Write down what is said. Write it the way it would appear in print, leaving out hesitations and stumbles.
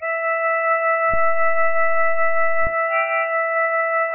(no speech)